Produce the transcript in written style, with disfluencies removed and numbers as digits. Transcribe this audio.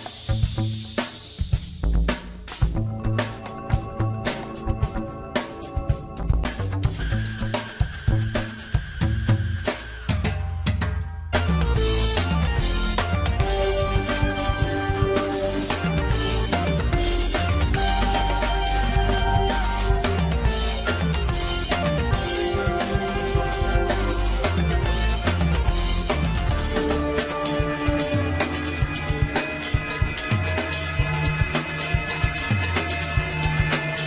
(no speech)